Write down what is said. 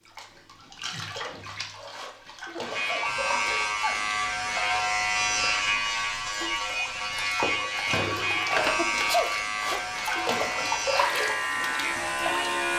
(no speech)